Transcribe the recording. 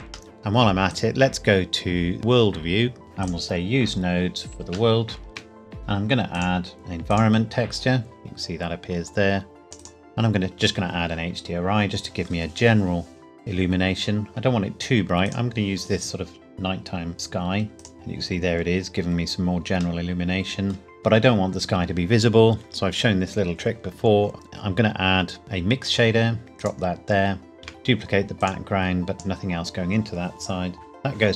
And while I'm at it, let's go to world view and we'll say use nodes for the world. And I'm going to add an environment texture. You can see that appears there. And I'm just going to add an HDRI just to give me a general illumination. I don't want it too bright. I'm going to use this sort of nighttime sky. And you can see there it is, giving me some more general illumination. But I don't want the sky to be visible. So I've shown this little trick before. I'm going to add a mix shader, drop that there. Duplicate the background, but nothing else going into that side. That goes